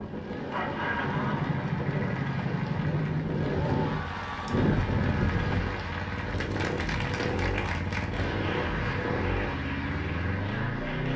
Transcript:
(no speech)